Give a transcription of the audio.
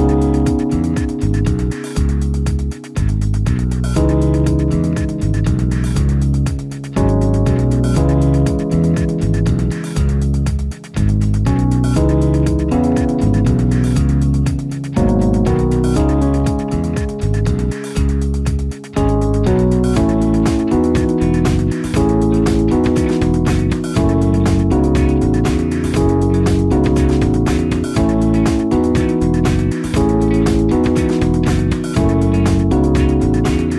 (no speech)